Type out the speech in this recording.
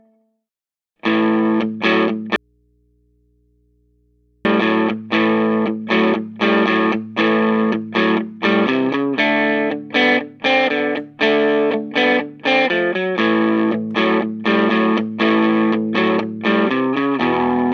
(no speech)